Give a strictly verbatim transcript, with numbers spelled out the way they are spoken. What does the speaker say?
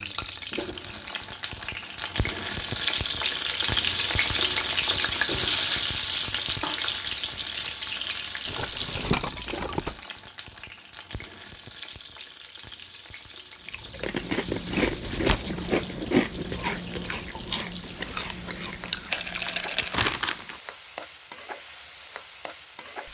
(no speech)